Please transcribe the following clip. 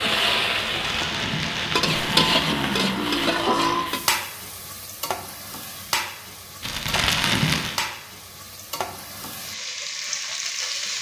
(no speech)